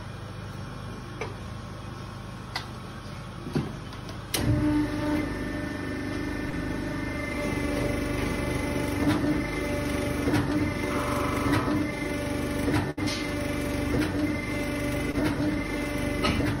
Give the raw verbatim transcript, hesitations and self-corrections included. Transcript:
(no speech)